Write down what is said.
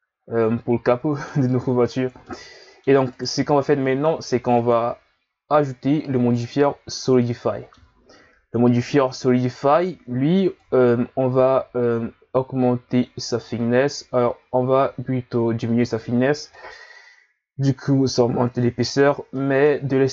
pour le capot de notre voiture. Et donc ce qu'on va faire maintenant, c'est qu'on va ajouter le modifier Solidify. Le modifier Solidify, lui, on va augmenter sa finesse. Alors on va plutôt diminuer sa finesse. Du coup ça augmente l'épaisseur, mais de